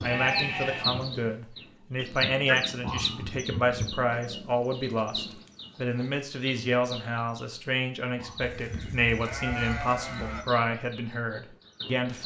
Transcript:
I am acting for the common good, and if by any accident you should be taken by surprise, all would be lost." But in the midst of these yells and howls, a strange, unexpected, nay, what seemed an impossible, cry had been heard.